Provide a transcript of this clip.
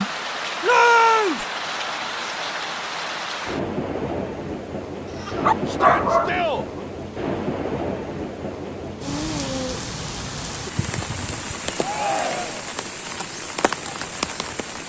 No! Stand still!